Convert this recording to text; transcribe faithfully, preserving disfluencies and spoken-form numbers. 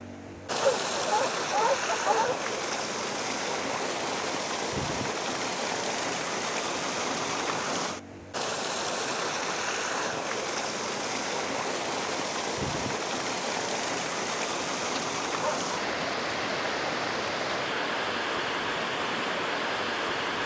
(no speech)